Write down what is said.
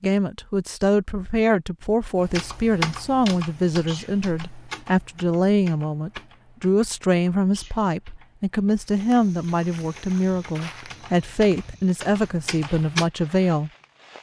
Gamut, who had stood prepared to pour forth his spirit in song when the visitors entered, after delaying a moment, drew a strain from his pipe and commenced a hymn that might have worked a miracle, had faith and its efficacy been of much avail.